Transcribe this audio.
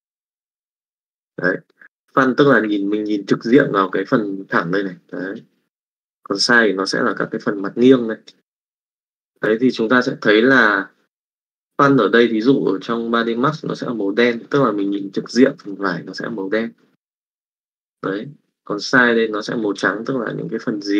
Đấy. Phân tức là mình nhìn trực diện vào cái phần thẳng đây này. Đấy. Còn side thì nó sẽ là các cái phần mặt nghiêng này. Đấy thì chúng ta sẽ thấy là phân ở đây, ví dụ ở trong 3D Max nó sẽ là màu đen, tức là mình nhìn trực diện phần vải nó sẽ là màu đen. Đấy. Còn side đây nó sẽ màu trắng, tức là những cái phần rìa